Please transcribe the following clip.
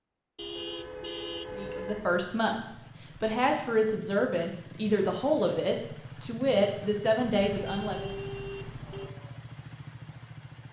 week of the first month, but has for its observance either the whole of it, to wit, the 7 days of unleavened